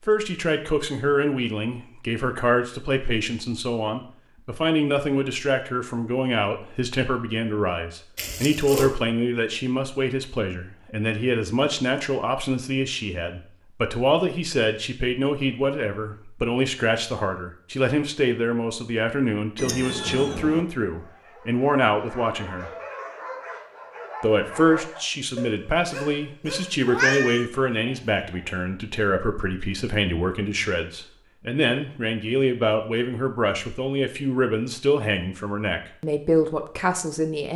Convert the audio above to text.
First he tried coaxing her and wheedling, gave her cards to play patience and so on, but finding nothing would distract her from going out, his temper began to rise, and he told her plainly that she must wait his pleasure, and that he had as much natural obstinacy as she had. But to all that he said she paid no heed whatever, but only scratched the harder. She let him stay there most of the afternoon till he was chilled through and through, and worn out with watching her. Though at first she submitted passively, Mrs. Cheever only waited for Nanny's back to be turned to tear up her pretty piece of handiwork into shreds, and then ran gaily about waving her brush with only a few ribbons still hanging from her neck. They build what castles in the air.